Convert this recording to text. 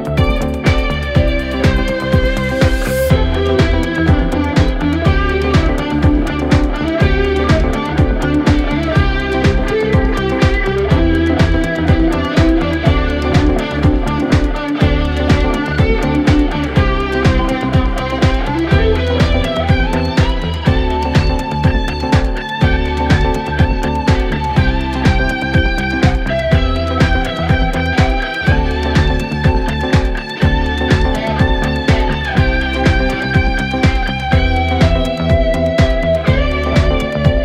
(no speech)